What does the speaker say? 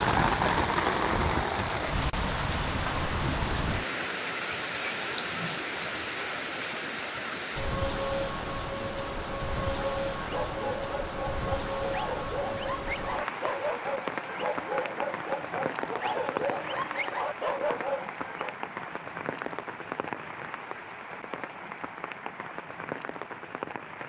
(no speech)